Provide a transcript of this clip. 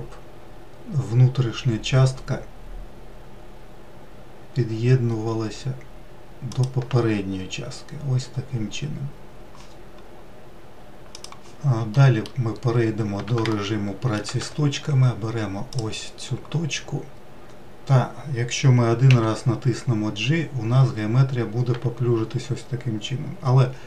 внутрішня частка під'єднувалася до попередньої частки. Ось таким чином. Далі ми перейдемо до режиму праці з точками, беремо ось цю точку. Та якщо ми один раз натиснемо G, у нас геометрія буде поплюжитись ось таким чином. Але